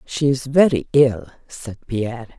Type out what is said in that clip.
"She is very ill," said Pierre.